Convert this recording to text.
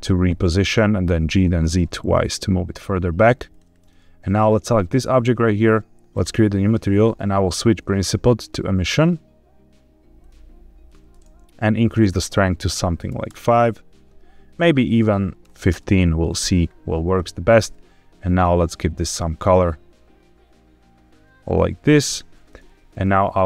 to reposition, and then G, then Z twice to move it further back. And now let's select this object right here. Let's create a new material, and I will switch principled to emission and increase the strength to something like 5. Maybe even 15, we'll see what works the best. And now let's give this some color like this. And now